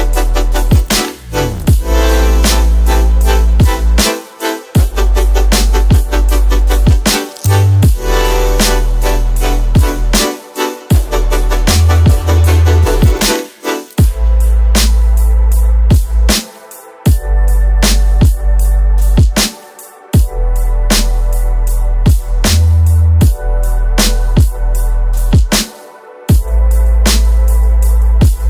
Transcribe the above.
(no speech)